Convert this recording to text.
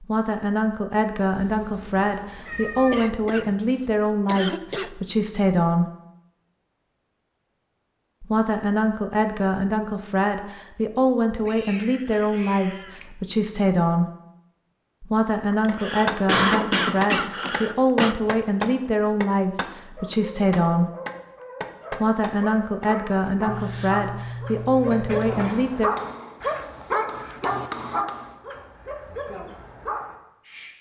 Mother and Uncle Edgar and Uncle Fred, they all went away and lived their own lives, but she stayed on. Mother and Uncle Edgar and Uncle Fred, they all went away and lived their own lives, but she stayed on. Mother and Uncle Edgar and Uncle Fred, they all went away and lived their own lives, but she stayed on. Mother and Uncle Edgar and Uncle Fred, they all went away and lived their